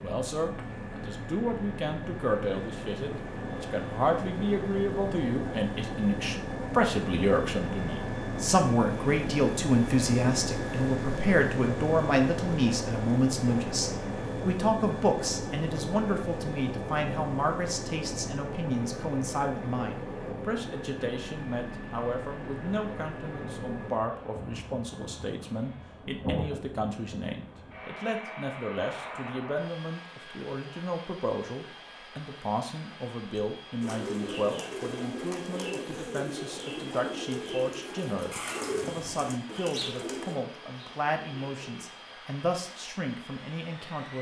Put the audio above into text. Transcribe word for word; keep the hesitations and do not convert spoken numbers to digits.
Well, sir, let us do what we can to curtail this visit, which can hardly be agreeable to you and is inexpressibly irksome to me. Some were a great deal too enthusiastic, and were prepared to adore my little niece at a moment's notice. We talk of books, and it is wonderful to me to find how Margaret's tastes and opinions coincide with mine. Press agitation met, however, with no countenance on the part of responsible statesmen in any of the countries named. It led, nevertheless, to the abandonment of the original proposal and the passing of a bill in nineteen twelve for the improvement of the defences of the Dutch seaports generally. Of a sudden filled with a tumult of glad emotions, and thus shrink from any encounter with